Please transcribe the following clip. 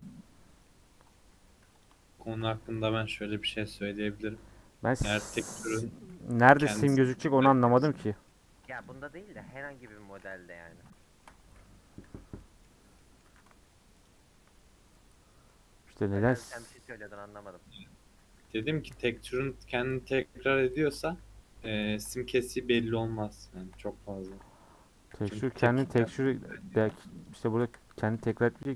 Konu hakkında ben şöyle bir şey söyleyebilirim. Ben tek türün nerede sim gözükecek onu anlamadım ki. Ya bunda değil de herhangi bir modelde yani. İşte neden? Sen bir şey söylüyordun anlamadım. Dedim ki tek türün kendini tekrar ediyorsa sim kesiği belli olmaz yani çok fazla. Tekstür kendi tekstür işte burada kendi tekrar etmeyecek.